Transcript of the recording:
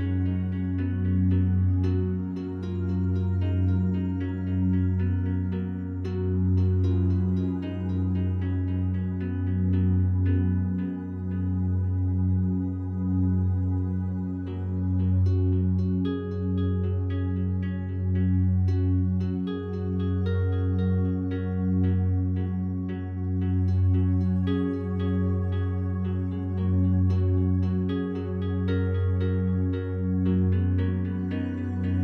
(no speech)